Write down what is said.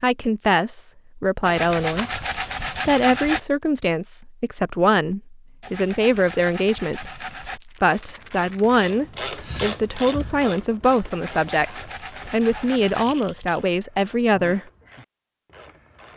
"I confess," replied Eleanor, "that every circumstance, except one, is in favor of their engagement. But that one is the total silence of both on the subject, and with me it almost outweighs every other."